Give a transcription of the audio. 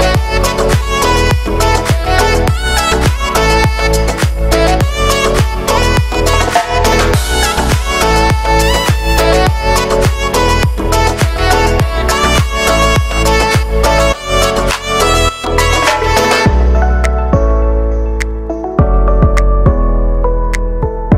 (no speech)